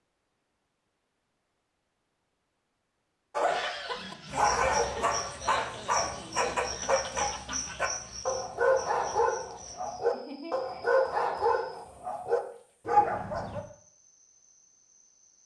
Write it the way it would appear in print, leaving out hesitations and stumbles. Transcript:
(no speech)